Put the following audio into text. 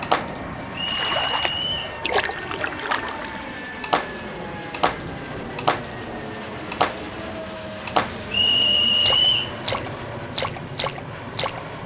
(no speech)